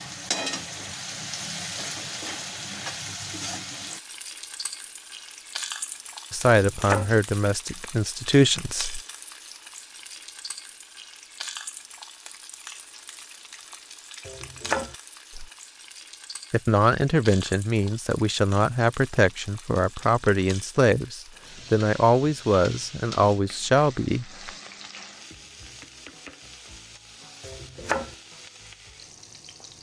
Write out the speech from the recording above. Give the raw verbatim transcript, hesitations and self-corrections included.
Decide upon her domestic institutions. If non-intervention means that we shall not have protection for our property in slaves, then I always was and always shall be